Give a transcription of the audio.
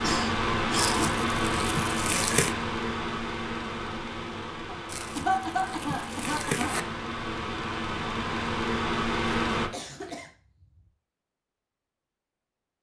(no speech)